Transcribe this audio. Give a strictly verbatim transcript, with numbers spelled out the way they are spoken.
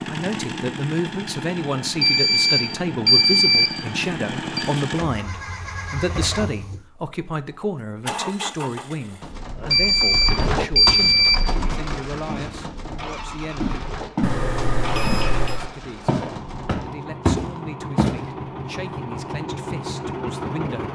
I noted that the movements of anyone seated at the study table were visible in shadow on the blind, and that the study occupied the corner of a two-storied wing, and therefore had a short chimney. Seemed to rely us to watch the enemy. Did he leapt suddenly to his feet, shaking his clenched fist towards the window.